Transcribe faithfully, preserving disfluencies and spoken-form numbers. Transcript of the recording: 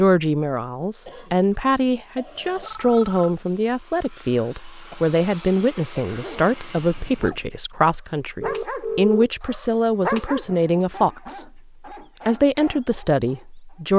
Georgie Morales and Patty had just strolled home from the athletic field, where they had been witnessing the start of a paper chase cross-country, in which Priscilla was impersonating a fox. As they entered the study,